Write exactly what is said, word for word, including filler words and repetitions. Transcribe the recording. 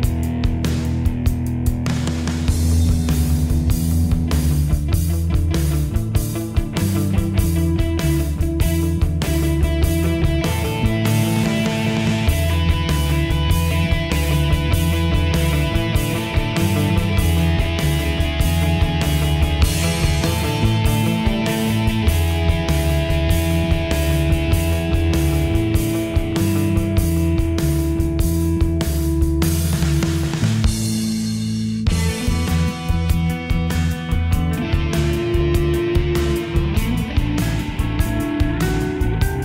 (no speech)